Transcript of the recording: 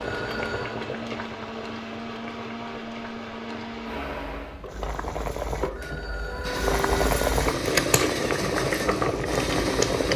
(no speech)